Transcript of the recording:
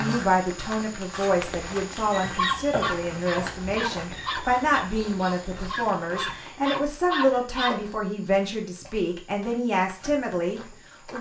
knew by the tone of her voice that he had fallen considerably in her estimation by not being one of the performers, and it was some little time before he ventured to speak, and then he asked timidly,